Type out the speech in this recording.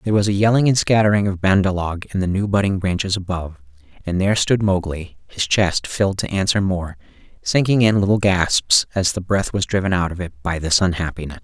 There was a yelling and scattering of Bandalog in the new budding branches above, and there stood Mowgli, his chest filled to answer more, sinking in little gasps as the breath was driven out of it by this unhappiness.